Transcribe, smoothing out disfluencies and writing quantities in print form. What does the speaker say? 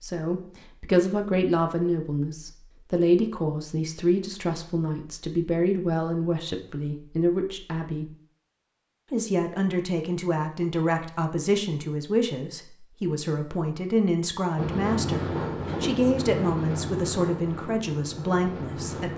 So, because of her great love and nobleness, the lady caused these 3 distrustful knights to be buried well and worshipfully in a rich abbey. As yet undertaken to act in direct opposition to his wishes, he was her appointed and inscribed master. She gazed at moments with a sort of incredulous blankness at